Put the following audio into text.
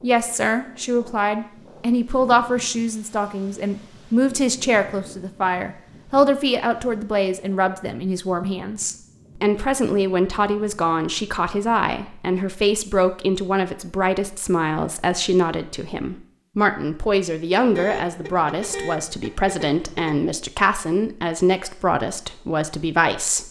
"Yes, sir," she replied, and he pulled off her shoes and stockings and moved his chair close to the fire, held her feet out toward the blaze, and rubbed them in his warm hands. And presently, when Toddy was gone, she caught his eye, and her face broke into one of its brightest smiles as she nodded to him. Martin Poyser the younger, as the broadest, was to be president, and Mr. Casson, as next broadest, was to be vice.